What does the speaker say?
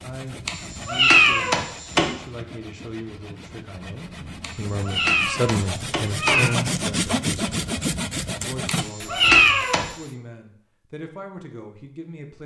Would you like me to show you a little trick I know? The moment suddenly came a voice along the line, worthy man, that if I were to go, he'd give me a place